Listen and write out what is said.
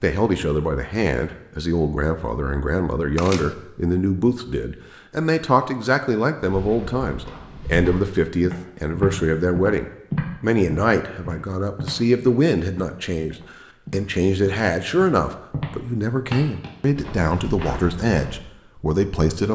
They held each other by the hand, as the old grandfather and grandmother yonder in the new booths did, and they talked exactly like them of old times, and of the 50th anniversary of their wedding. Many a night have I got up to see if the wind had not changed, and changed it had, sure enough, but you never came. It down to the water's edge, where they placed it